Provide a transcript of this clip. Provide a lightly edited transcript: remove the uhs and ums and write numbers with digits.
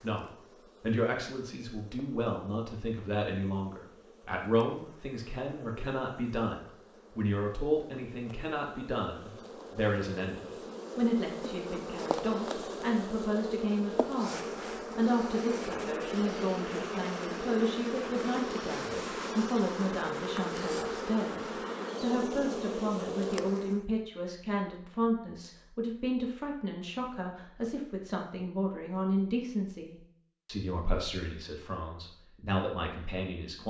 No, and your excellencies will do well not to think of that any longer. At Rome, things can or cannot be done. When you are told anything cannot be done, there is an end of it. When at length she had been carried off, Anne proposed a game of cards, and after this diversion had donned her spangled clothes, she bid good night to Daniel, and followed Madame de Chantal upstairs. To have burst upon her with the old impetuous, candid fondness would have been to frighten and shock her, as if with something bordering on indecency. "Signor Pastrini," said Franz, "now that my companion is